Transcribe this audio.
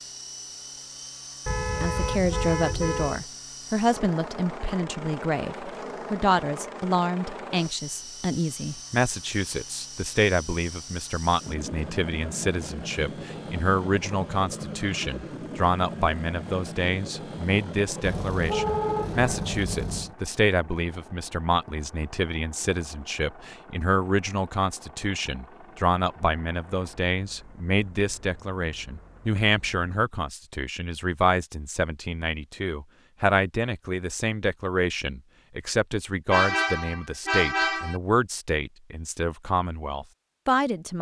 as the carriage drove up to the door. Her husband looked impenetrably grave. Her daughters, alarmed, anxious, uneasy. Massachusetts, the state, I believe, of Mr. Motley's nativity and citizenship, in her original constitution, drawn up by men of those days, made this declaration. Massachusetts, the state, I believe, of Mr. Motley's nativity and citizenship, in her original constitution, drawn up by men of those days, made this declaration. New Hampshire, in her constitution, is revised in 1792, had identically the same declaration, except as regards the name of the state and the word state instead of commonwealth. Confided to